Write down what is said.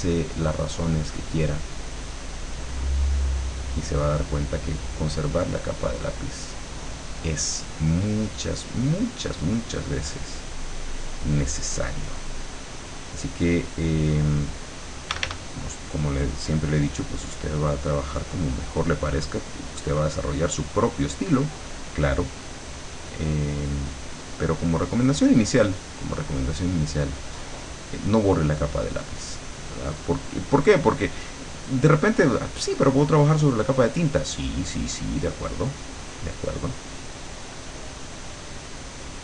las razones que quiera y se va a dar cuenta que conservar la capa de lápiz es muchas veces necesario. Así que como siempre le he dicho, pues usted va a trabajar como mejor le parezca, usted va a desarrollar su propio estilo, claro, pero como recomendación inicial, no borre la capa de lápiz, ¿verdad? ¿Por qué? Porque de repente, sí, pero puedo trabajar sobre la capa de tinta. Sí, de acuerdo.